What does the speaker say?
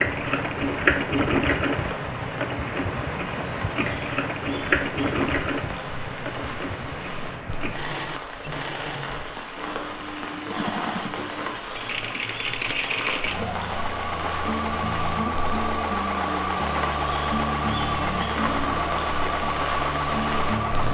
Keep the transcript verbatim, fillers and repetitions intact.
(no speech)